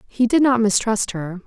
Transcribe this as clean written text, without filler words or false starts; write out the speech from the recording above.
He did not mistrust her,